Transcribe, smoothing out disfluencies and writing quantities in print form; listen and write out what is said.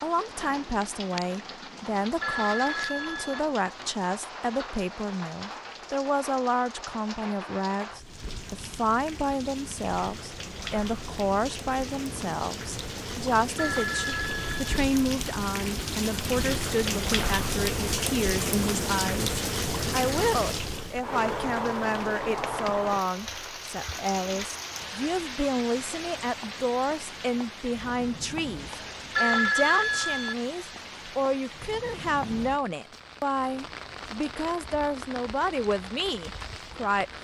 A long time passed away. Then the caller came into the rag chest at the paper mill. There was a large company of rags, the fine by themselves and the coarse by themselves, just as it should be. The train moved on, and the porter stood looking after it with tears in his eyes. "I will, if I can remember it so long," said Alice. "You've been listening at doors and behind trees, and down chimneys, or you couldn't have known it." "Why, because there's nobody with me," cried